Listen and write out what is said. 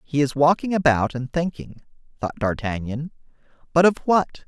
"He is walking about and thinking," thought D'Artagnan. "But of what?